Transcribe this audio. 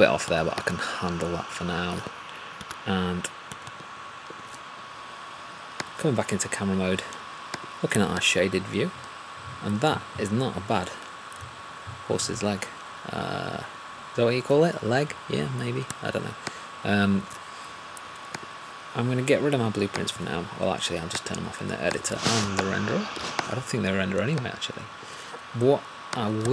bit off there, but I can handle that for now. And coming back into camera mode, looking at our shaded view, and that is not a bad horse's leg. Is that what you call it? A leg? Yeah, maybe. I don't know. I'm going to get rid of my blueprints for now. Well, actually, I'll just turn them off in the editor and the renderer. I don't think they render anyway, actually. What I will